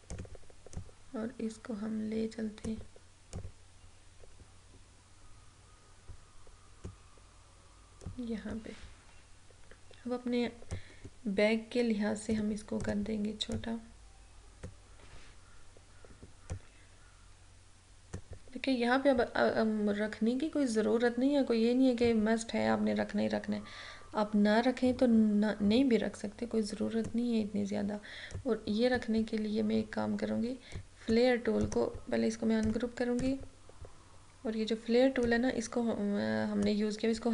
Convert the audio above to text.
और इसको हम ले चलते हैं। यहाँ पे अब अपने बैग के लिहाज से हम इसको कर देंगे छोटा। देखिए यहाँ पे अब रखने की कोई ज़रूरत नहीं है, कोई ये नहीं है कि मस्ट है आपने रखना ही रखना है। आप ना रखें तो नहीं भी रख सकते, कोई ज़रूरत नहीं है इतनी ज़्यादा। और ये रखने के लिए मैं एक काम करूँगी, फ्लेयर टूल को पहले इसको मैं अनग्रुप करूँगी और ये जो फ्लेयर टूल है ना इसको हमने यूज़ किया, इसको